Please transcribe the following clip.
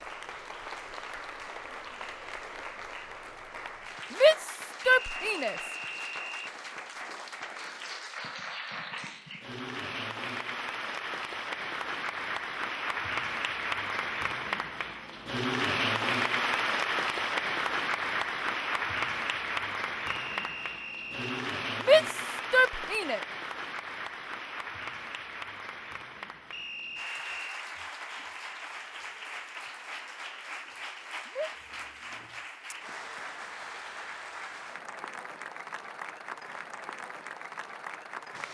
Mr. Penis! Mr. Penis!